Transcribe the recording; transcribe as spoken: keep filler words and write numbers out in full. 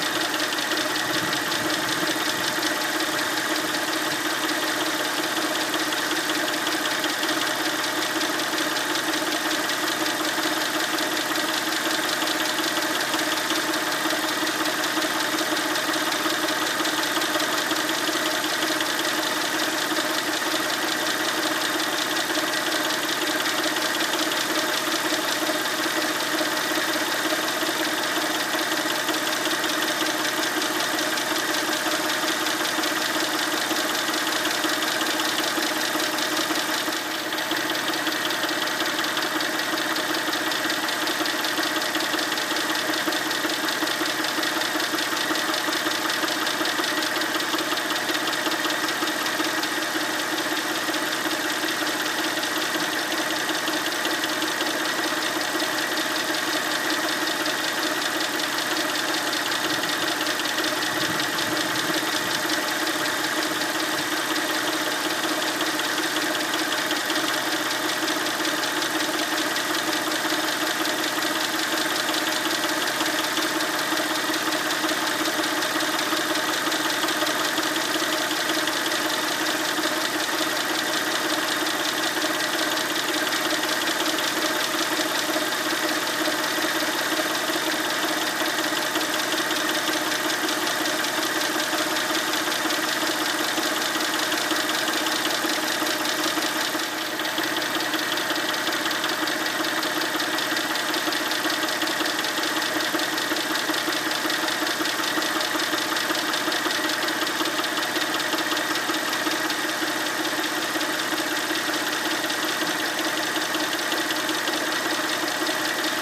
(no speech)